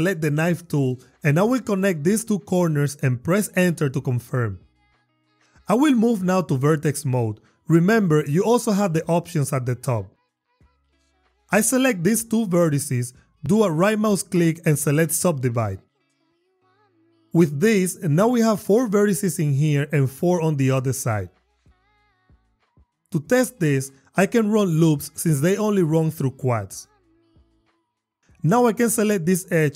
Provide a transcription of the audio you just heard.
select the knife tool, and I will connect these two corners and press enter to confirm. I will move now to vertex mode. Remember, you also have the options at the top. I select these two vertices, do a right mouse click and select subdivide. With this, now we have 4 vertices in here and 4 on the other side. To test this, I can run loops since they only run through quads. Now I can select this edge